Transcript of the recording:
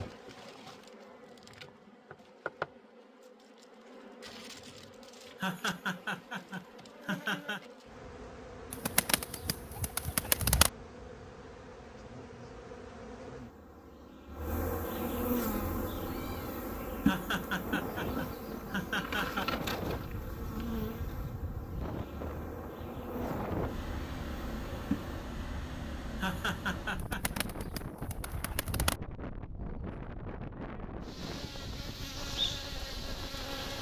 (no speech)